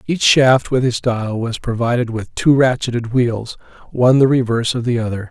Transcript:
Each shaft with its dial was provided with 2 ratcheted wheels, one the reverse of the other.